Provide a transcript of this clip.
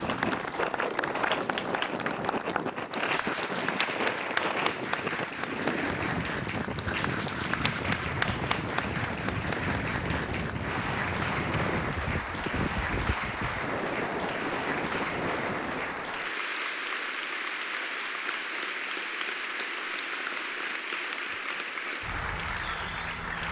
(no speech)